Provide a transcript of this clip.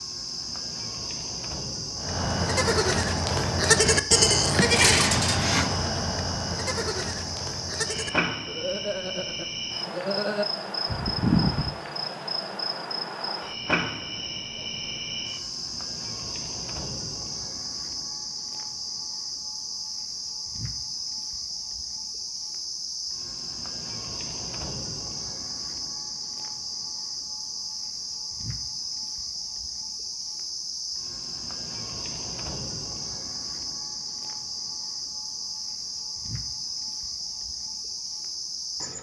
(no speech)